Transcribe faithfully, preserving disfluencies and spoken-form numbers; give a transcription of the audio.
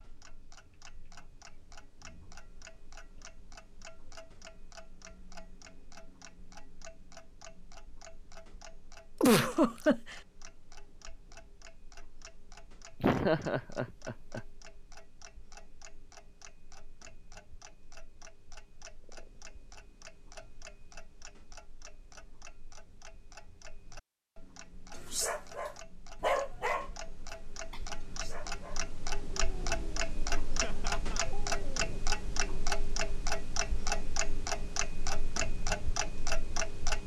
(no speech)